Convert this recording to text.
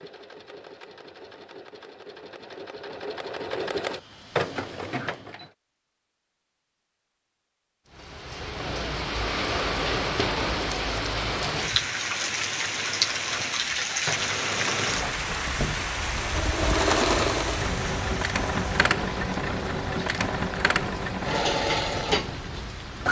(no speech)